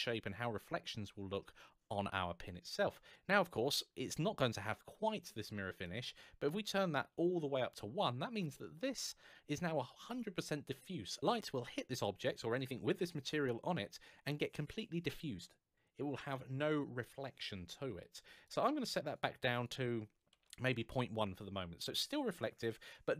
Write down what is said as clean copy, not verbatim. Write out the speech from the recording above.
shape and how reflections will look on our pin itself. Now, of course, it's not going to have quite this mirror finish, but if we turn that all the way up to 1, that means that this is now 100% diffuse. Light will hit this object or anything with this material on it and get completely diffused. It will have no reflection to it. So I'm going to set that back down to maybe 0.1 for the moment. So it's still reflective, but